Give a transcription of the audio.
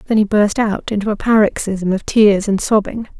Then he burst out into a paroxysm of tears and sobbing.